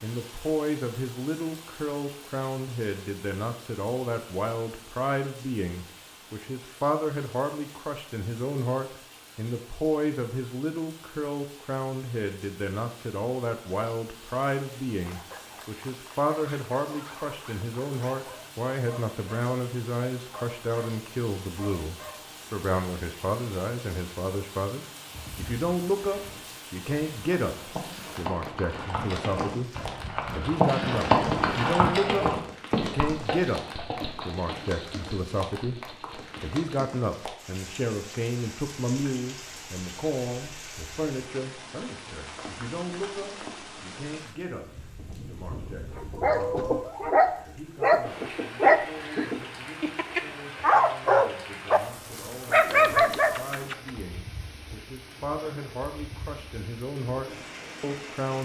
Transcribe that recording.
In the poise of his little curl-crowned head did there not sit all that wild pride of being, which his father had hardly crushed in his own heart? In the poise of his little curl-crowned head did there not sit all that wild pride of being, which his father had hardly crushed in his own heart? Why had not the brown of his eyes crushed out and killed the blue? For brown were his father's eyes and his father's father's. If you don't look up, you can't get up, remarked Jackson philosophically. But he's gotten up. If you don't look up, you can't get up, remarked Jackson philosophically. But he's gotten up, and the sheriff came and took my mule, and the corn, the furniture. If you don't look up, you can't get up, remarked Jackson philosophically. He's gotten up. His father had hardly crushed in his own heart, crown